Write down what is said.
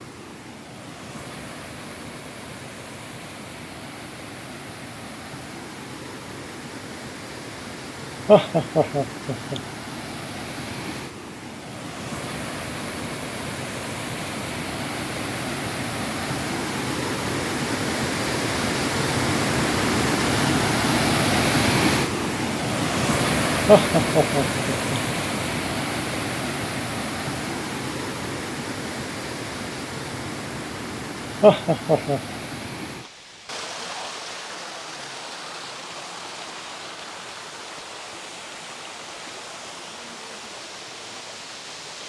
(no speech)